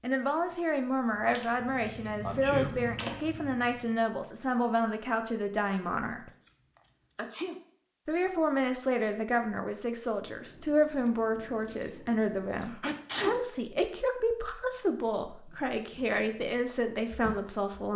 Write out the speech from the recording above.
An involuntary murmur of admiration at his fearless bearing escaped from the knights and nobles assembled round the couch of the dying monarch. Achoo! 3 or 4 minutes later, the governor, with 6 soldiers, 2 of whom bore torches, entered the room. Elsie, it can't be possible, cried Carrie the instant they found themselves alone.